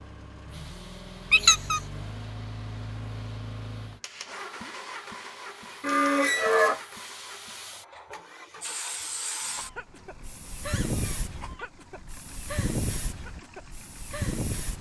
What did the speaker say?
(no speech)